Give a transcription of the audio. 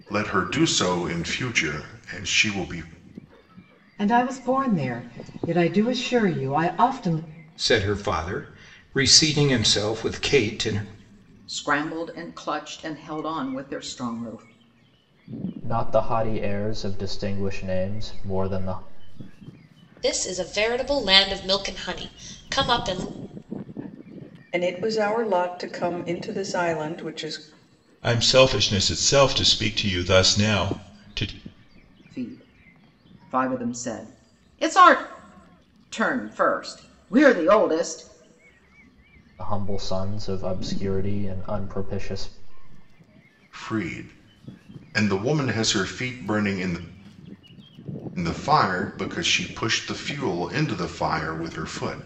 Let her do so in future, and she will be... And I was born there, yet I do assure you, I often... said her father, reseating himself with Kate in her... Scrambled and clutched and held on with their strong roof. Not the haughty heirs of distinguished names, more than the... This is a veritable land of milk and honey. Come up and it was our lot to come into this island, which is... I'm selfishness itself to speak to you thus now. Feed. 5 of them said. It's our turn first. We're the oldest. The humble sons of obscurity and unpropitious... Freed. And the woman has her feet burning in the fire because she pushed the fuel into the fire with her foot.